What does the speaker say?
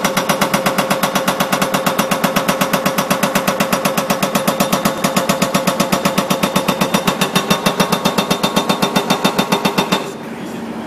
(no speech)